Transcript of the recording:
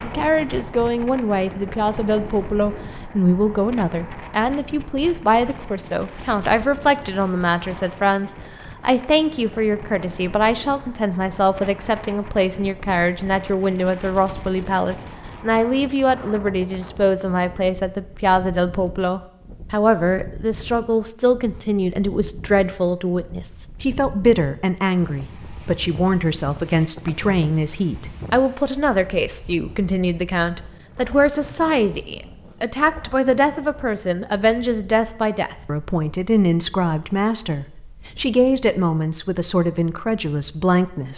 The carriage is going one way to the Piazza del Popolo, and we will go another, and, if you please, by the Corso." "Count, I have reflected on the matter," said Franz. "I thank you for your courtesy, but I shall content myself with accepting a place in your carriage and at your window at the Rospoli Palace, and I leave you at liberty to dispose of my place at the Piazza del Popolo." However, the struggle still continued, and it was dreadful to witness. She felt bitter and angry, but she warned herself against betraying this heat. "I will put another case to you," continued the Count, "that where society, attacked by the death of a person, avenges death by death." Appointed and inscribed master. She gazed at moments with a sort of incredulous blankness